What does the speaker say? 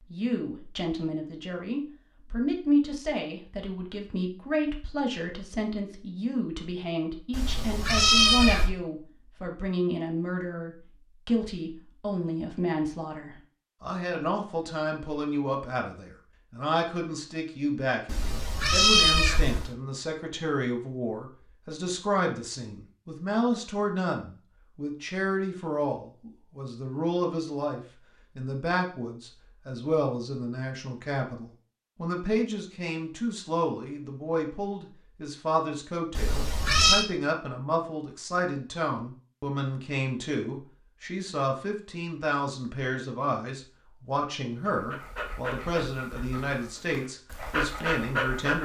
You, gentlemen of the jury, permit me to say that it would give me great pleasure to sentence you to be hanged, each and every one of you, for bringing in a murderer guilty only of manslaughter. I had an awful time pulling you up out of there, and I couldn't stick you back in. Edwin M. Stanton, the Secretary of War, has described the scene. With malice toward none, with charity for all, was the rule of his life in the backwoods as well as in the national capital. When the pages came too slowly, the boy pulled his father's coattail, piping up in a muffled, excited tone. The woman came too. She saw 15,000 pairs of eyes watching her while the President of the United States was fanning her tender